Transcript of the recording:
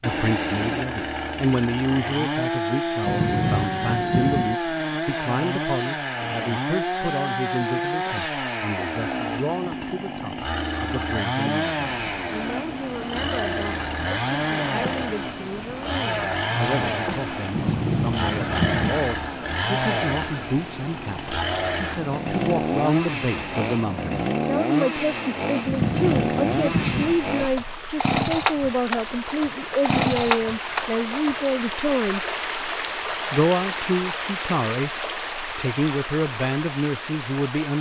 The prince made ready, and when the usual bag of wheat flour was found fast in the loop, he climbed upon it, having first put on his invisible cap, and was thus drawn up to the top of the brazen mountain. However, because there must be some way about the wall, he taking off his boots and cap, he set off to walk round the base of the mountain. Now my test is ugly too. I can't sleep and I'm just thinking about how completely ugly I am, and I weep all the time. Go out to Tare, taking with her a band of nurses who would be